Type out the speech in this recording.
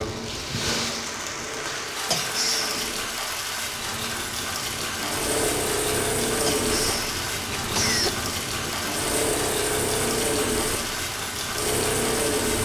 (no speech)